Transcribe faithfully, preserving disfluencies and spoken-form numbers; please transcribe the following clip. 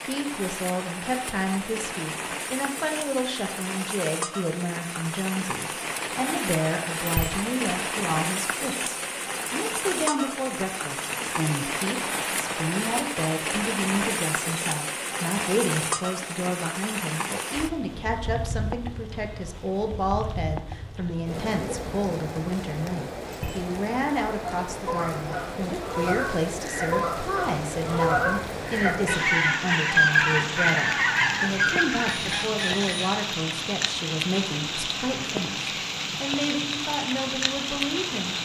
Steve whistled and kept time with his feet in a funny little shuffling jig he had learned from Jonesy, and the bear obligingly left for all his tricks. "Let's go down before breakfast," exclaimed Pete, springing out of bed and beginning to dress himself, not waiting to close the door behind him or even to catch up something to protect his old bald head from the intense cold of the winter night. He ran out across the garden. "What a queer place to serve pie," said Malcolm in a disapproving undertone to his brother. They had trimmed up before the little watercolor sketch she was making was quite finished, and maybe he thought nobody would believe him.